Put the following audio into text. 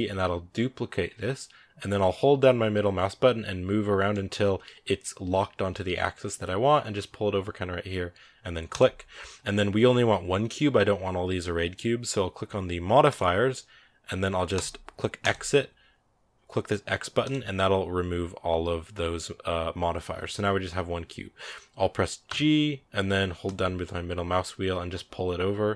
and that'll duplicate this, and then I'll hold down my middle mouse button and move around until it's locked onto the axis that I want, and just pull it over kind of right here, and then click. And then we only want one cube, I don't want all these arrayed cubes, so I'll click on the modifiers, and then I'll just click exit, click this X button, and that'll remove all of those modifiers. So now we just have one cube. I'll press G, and then hold down with my middle mouse wheel and just pull it over,